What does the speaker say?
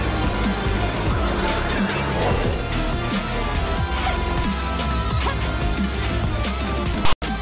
(no speech)